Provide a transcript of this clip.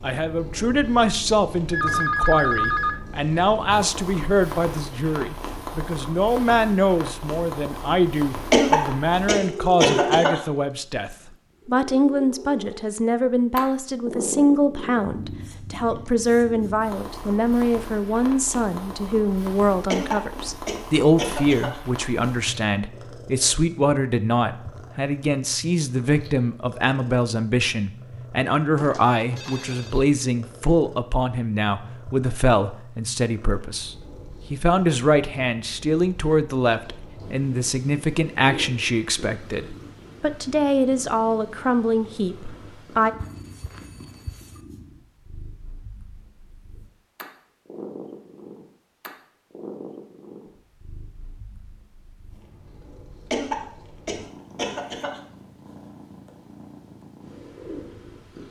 I have obtruded myself into this inquiry, and now ask to be heard by this jury, because no man knows more than I do of the manner and cause of Agatha Webb's death. But England's budget has never been ballasted with a single pound to help preserve inviolate the memory of her one son to whom the world uncovers. The old fear, which we understand, if Sweetwater did not, had again seized the victim of Amabel's ambition, and under her eye, which was blazing full upon him now with a fell and steady purpose, he found his right hand stealing toward the left in the significant action she expected. But today it is all a crumbling heap.